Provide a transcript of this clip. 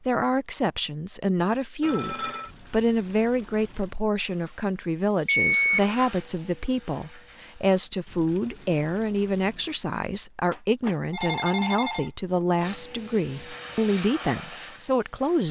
There are exceptions, and not a few, but in a very great proportion of country villages the habits of the people, as to food, air, and even exercise, are ignorant and unhealthy to the last degree. Only defense, so it closes